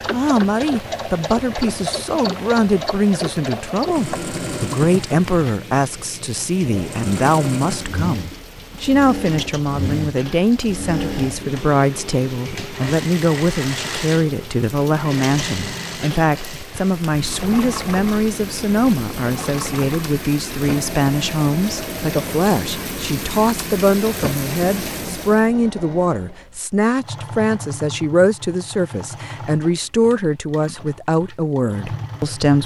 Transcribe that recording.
Ah, Marie, the butter piece is so grand it brings us into trouble. The great emperor asks to see thee, and thou must come. She now finished her modelling with a dainty centerpiece for the bride's table, and let me go with her when she carried it to the Vallejo mansion. In fact, some of my sweetest memories of Sonoma are associated with these 3 Spanish homes. Like a flash, she tossed the bundle from her head, sprang into the water, snatched Frances as she rose to the surface, and restored her to us without a word. Stems